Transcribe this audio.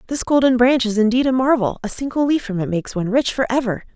This golden branch is indeed a marvel. A single leaf from it makes one rich forever.